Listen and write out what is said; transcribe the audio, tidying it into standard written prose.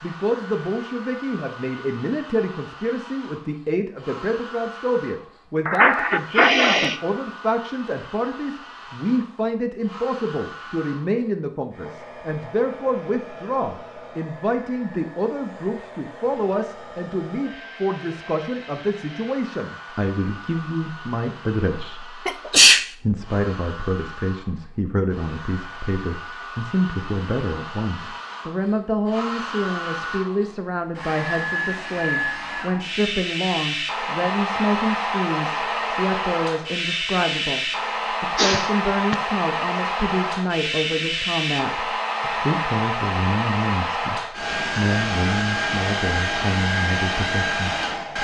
because the Bolsheviki had made a military conspiracy with the aid of the Petrograd Soviet. Without consulting the other factions and parties, we find it impossible to remain in the Congress and therefore withdraw, inviting the other groups to follow us and to meet for discussion of the situation. I will give you my address. In spite of our protestations, he wrote it on a piece of paper and seemed to feel better at once. The rim of the hole in the ceiling was speedily surrounded by heads of the slain, whence dripping long, red and smoking streams. The uproar was indescribable. The close and burning smoke almost produced night over this combat. Street cars were running on the instant. Men, women, small boys hanging in every position.